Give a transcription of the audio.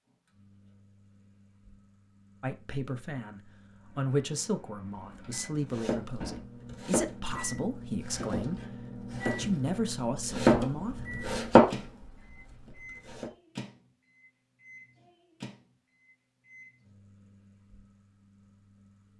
white paper fan on which a silkworm moth was sleepily reposing. "Is it possible," he exclaimed, "that you never saw a silkworm moth?"